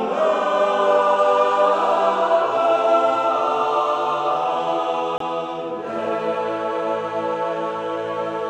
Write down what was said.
(no speech)